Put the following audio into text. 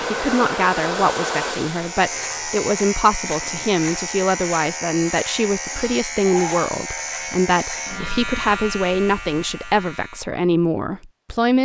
He could not gather what was vexing her, but it was impossible to him to feel otherwise than that she was the prettiest thing in the world, and that if he could have his way, nothing should ever vex her any more. Ployman